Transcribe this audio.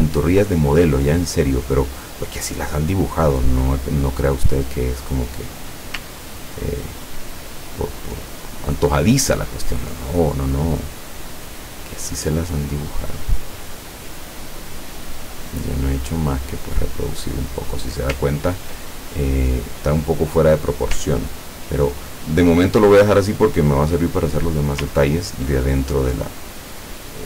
pinturías de modelo, ya en serio, pero porque así las han dibujado, no crea usted que es como que por antojadiza la cuestión, no, que así se las han dibujado. Yo no he hecho más que pues reproducir un poco. Si se da cuenta, está un poco fuera de proporción, pero de momento lo voy a dejar así porque me va a servir para hacer los demás detalles de adentro de